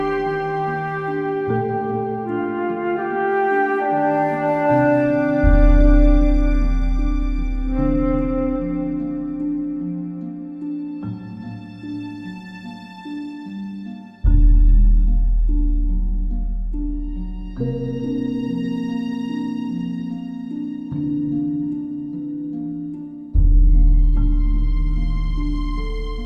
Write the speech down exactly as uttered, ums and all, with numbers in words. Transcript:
(no speech)